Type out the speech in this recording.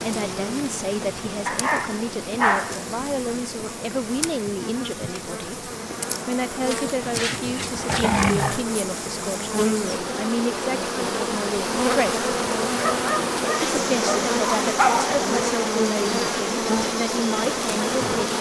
And I dare say that he has never committed any act of violence or ever willingly injured anybody. When I tell you that I refuse to submit to the opinion of the Scotch Newspaper, I mean exactly what my Lord read. He suggested that I had trusted myself alone with him, and that he might handle it